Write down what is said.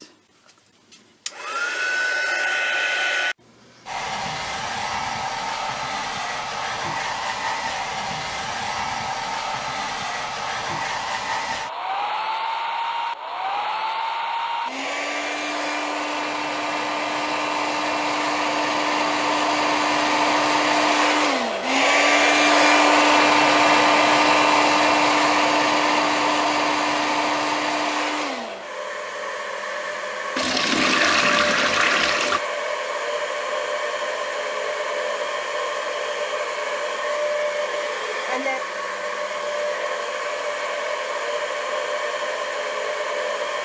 And then